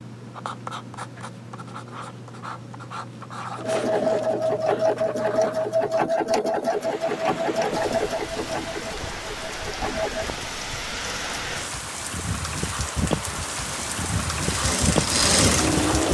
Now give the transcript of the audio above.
(no speech)